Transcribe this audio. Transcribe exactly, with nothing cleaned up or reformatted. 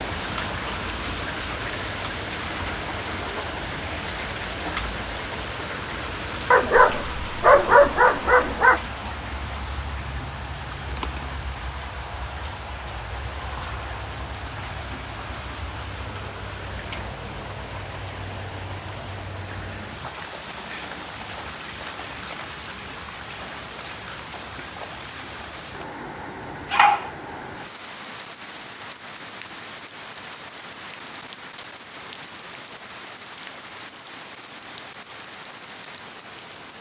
(no speech)